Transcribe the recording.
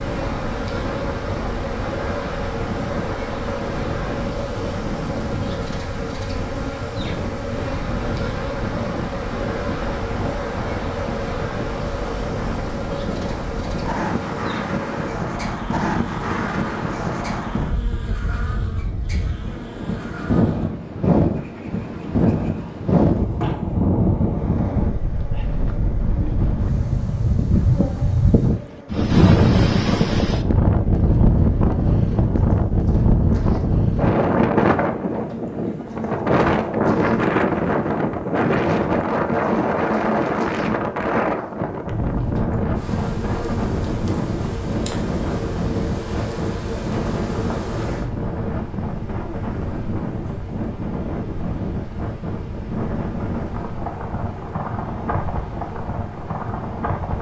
(no speech)